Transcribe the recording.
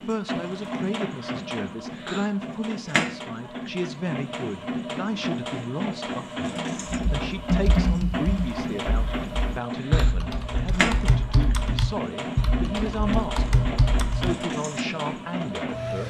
First I was afraid of Mrs. Jervis, but I am fully satisfied. She is very good, and I should have been lost after her. And she takes on grievously about elopement. It had nothing to do with sorry, but he was our master, so it was on sharp anger at first.